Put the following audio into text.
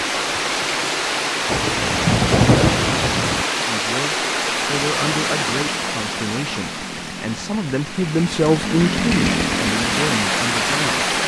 They were under a great consternation, and some of them hid themselves in caves and in rooms underground.